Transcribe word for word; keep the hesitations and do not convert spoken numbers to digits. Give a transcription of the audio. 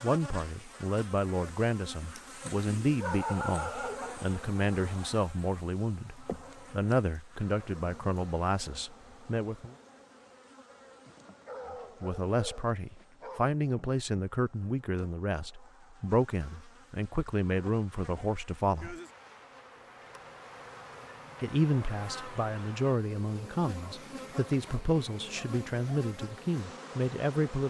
One party, led by Lord Grandison, was indeed beaten off, and the commander himself mortally wounded. Another, conducted by Colonel Bellasis, met with, with a less party, finding a place in the curtain weaker than the rest, broke in, and quickly made room for the horse to follow. It even passed by a majority among the commons that these proposals should be transmitted to the king, made every political